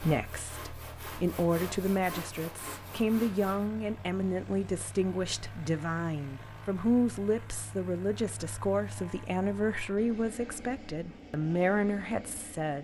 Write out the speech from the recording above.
Next, in order to the magistrates, came the young and eminently distinguished divine, from whose lips the religious discourse of the anniversary was expected. The mariner had said